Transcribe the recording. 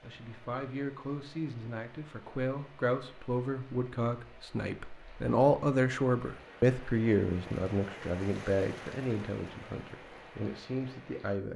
That should be 5-year closed seasons enacted for quail, grouse, plover, woodcock, snipe, and all other shorebirds. Myth per year is not an extravagant bag for any intelligent hunter, and it seems that the ibex